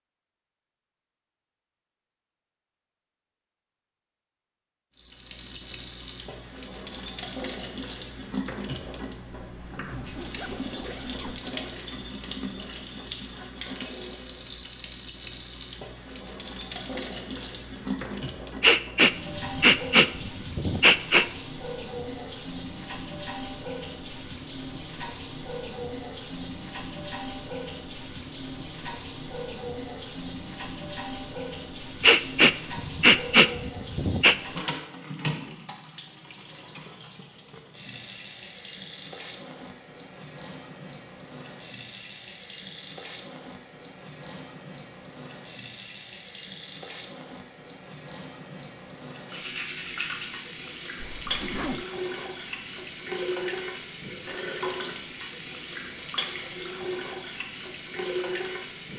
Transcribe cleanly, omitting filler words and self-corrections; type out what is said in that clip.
(no speech)